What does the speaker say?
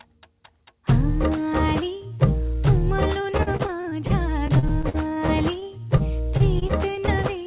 (no speech)